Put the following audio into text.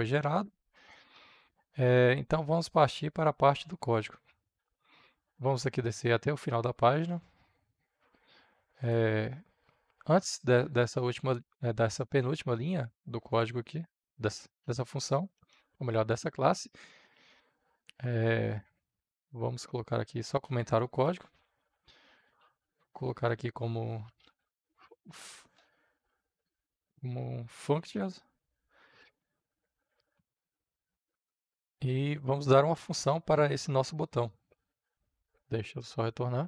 foi gerado. Então vamos partir para a parte do código. Vamos aqui descer até o final da página. Antes dessa penúltima linha do código aqui, dessa função, ou melhor, dessa classe, vamos colocar aqui só comentar o código. Vou colocar aqui como functions. E vamos dar uma função para esse nosso botão. Deixa eu só retornar.